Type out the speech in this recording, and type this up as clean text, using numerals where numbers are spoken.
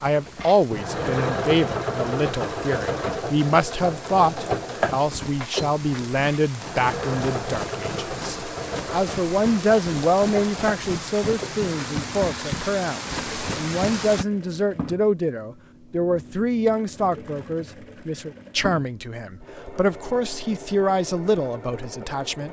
I have always been in favor of a little fearing. We must have thought, else we shall be landed back in the Dark Ages. As for 1,000 well-manufactured silver spoons and forks at per ounce, and 1,000 dessert ditto, there were 3 young stockbrokers, Mr. charming to him, but of course he theorized a little about his attachment.